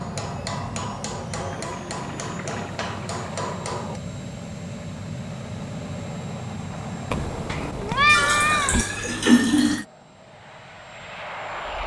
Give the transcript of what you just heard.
(no speech)